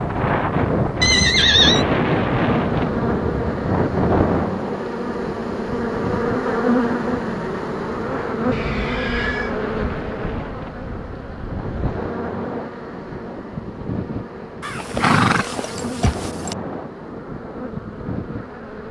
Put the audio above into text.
(no speech)